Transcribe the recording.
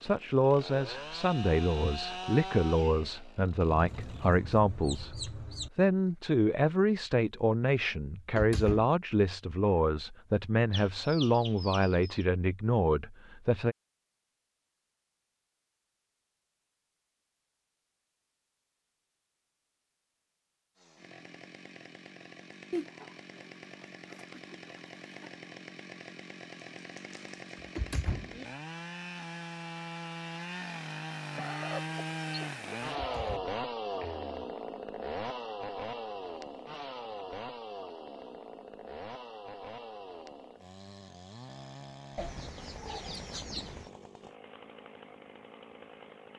Such laws as Sunday laws, liquor laws, and the like are examples. Then, too, every state or nation carries a large list of laws that men have so long violated and ignored that they